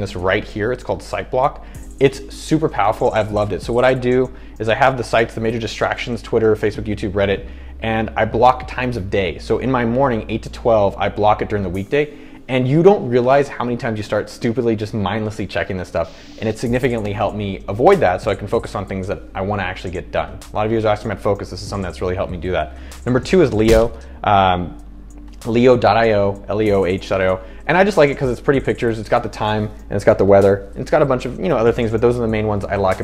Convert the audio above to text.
This right here, it's called Sight Block. It's super powerful, I've loved it. So what I do is I have the sites, the major distractions, Twitter, Facebook, YouTube, Reddit, and I block times of day. So in my morning, 8 to 12, I block it during the weekday, and you don't realize how many times you start stupidly just mindlessly checking this stuff, and it significantly helped me avoid that so I can focus on things that I wanna actually get done. A lot of you are asking about focus. This is something that's really helped me do that. Number 2 is Leo. Leo.io, Leoh.io. And I just like it because it's pretty pictures, it's got the time, and it's got the weather, and it's got a bunch of other things, but those are the main ones I like